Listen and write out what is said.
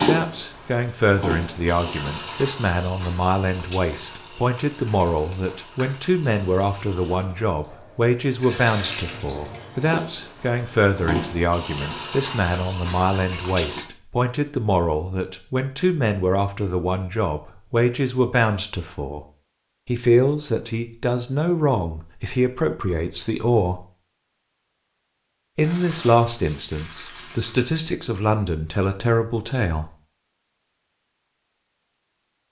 Without going further into the argument, this man on the Mile End Waste pointed the moral that when two men were after the one job, wages were bound to fall. Without going further into the argument, this man on the Mile End Waste pointed the moral that when two men were after the one job, wages were bound to fall. He feels that he does no wrong if he appropriates the ore. In this last instance, the statistics of London tell a terrible tale.